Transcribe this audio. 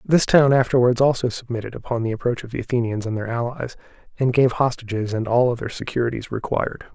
This town afterwards also submitted upon the approach of the Athenians and their allies, and gave hostages and all other securities required.